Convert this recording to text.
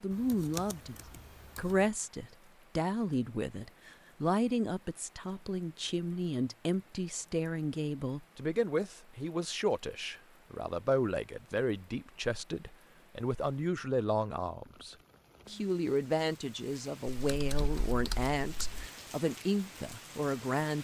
The moon loved it, caressed it, dallied with it, lighting up its toppling chimney and empty staring gable. To begin with, he was shortish, rather bow-legged, very deep-chested, and with unusually long arms. Peculiar advantages of a whale or an ant, of an Inca or a Grand